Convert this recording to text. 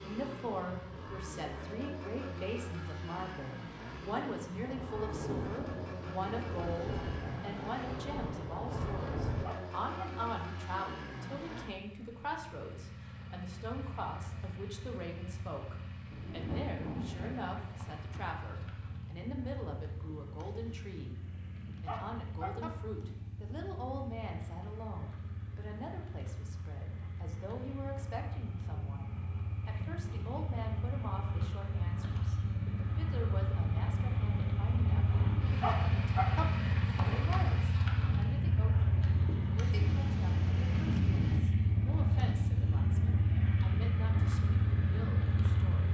In the floor were set 3 great basins of marble. One was nearly full of silver, one of gold, and one of gems of all sorts. On and on we traveled until we came to the cross roads and the stone cross of which the raven spoke. And there, sure enough, sat the traveler, and in the middle of it grew a golden tree, and on it golden fruit. The little old man sat alone, but another place was spread, as though he were expecting someone. At first the old man put him off with short answers, but the fiddler was a master hand at finding out who had come to town. There he was, under the oak tree, with 2 heads down in the first place. "No offense," said the blacksmith. "I meant not to speak the ill of your story.